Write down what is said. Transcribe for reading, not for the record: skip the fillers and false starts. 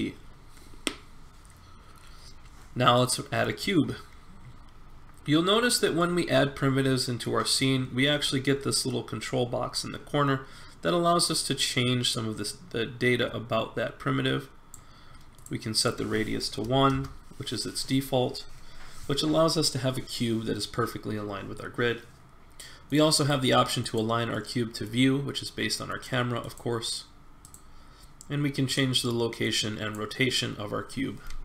Now let's add a cube. You'll notice that when we add primitives into our scene, we actually get this little control box in the corner that allows us to change some of the data about that primitive. We can set the radius to 1, which is its default, which allows us to have a cube that is perfectly aligned with our grid. We also have the option to align our cube to view, which is based on our camera, of course. And we can change the location and rotation of our cube.